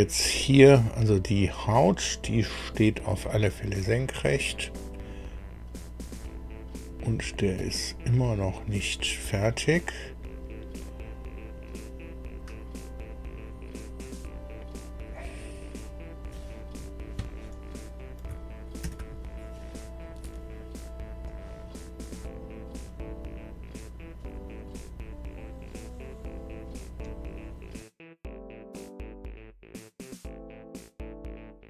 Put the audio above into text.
Jetzt hier, also die Haut, die steht auf alle Fälle senkrecht und der ist immer noch nicht fertig.